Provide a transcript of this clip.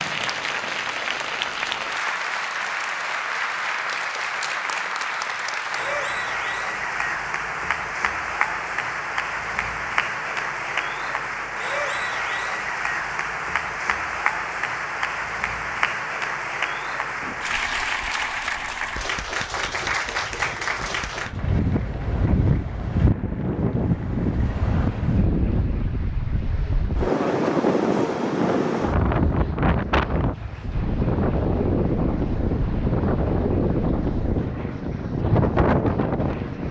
(no speech)